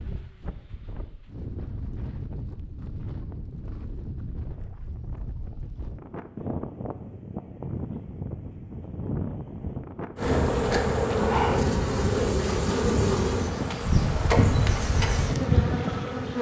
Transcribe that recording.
(no speech)